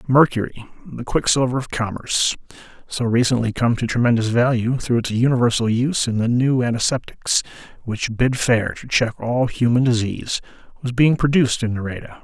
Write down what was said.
Mercury, the quicksilver of commerce, so recently come to tremendous value through its universal use in the new antiseptics, which bid fair to check all human disease, was being produced in Nareda.